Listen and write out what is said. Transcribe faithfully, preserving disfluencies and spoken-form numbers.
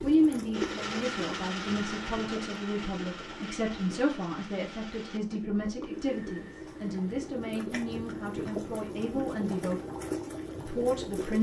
William indeed claimed Israel by the domestic politics of the Republic, except in so far as they affected his diplomatic activities, and in this domain he knew how to employ able and devoted thwart the Prince